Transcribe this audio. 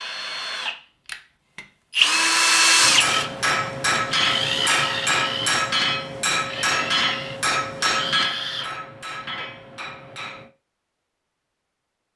(no speech)